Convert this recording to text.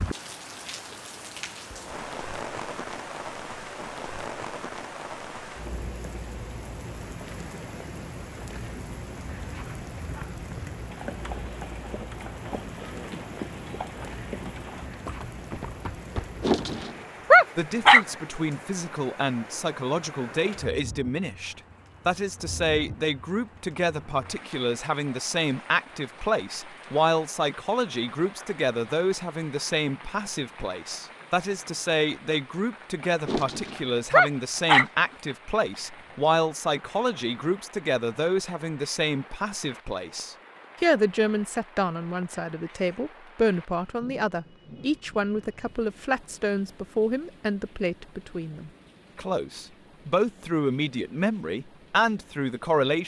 The difference between physical and psychological data is diminished. That is to say, they group together particulars having the same active place, while psychology groups together those having the same passive place. That is to say, they group together particulars having the same active place, while psychology groups together those having the same passive place. Here the Germans sat down on one side of the table, Bonaparte on the other, each one with a couple of flat stones before him and the plate between them. Close, both through immediate memory and through the correlation